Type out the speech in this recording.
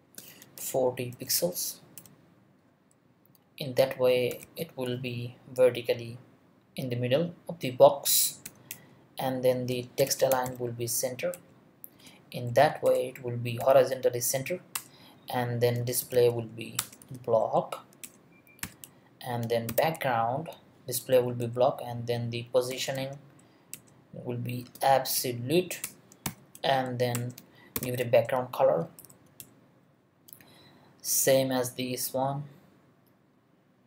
40 pixels. In that way it will be vertically in the middle of the box, and then the text align will be center. In that way it will be horizontally center, and then display will be block, and then background display will be block, and then the positioning will be absolute, and then give it a background color same as this one.